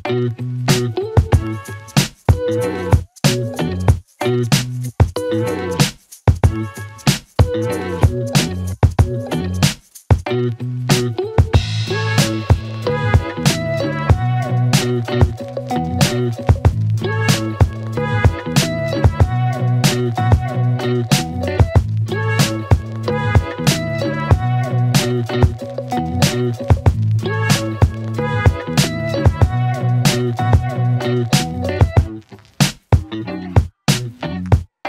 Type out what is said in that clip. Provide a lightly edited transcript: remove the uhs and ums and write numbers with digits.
(no speech)